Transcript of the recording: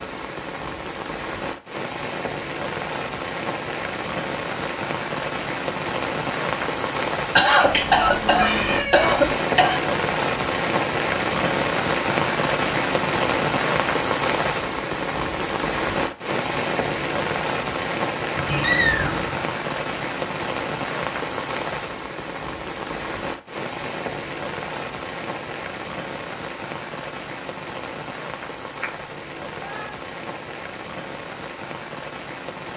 (no speech)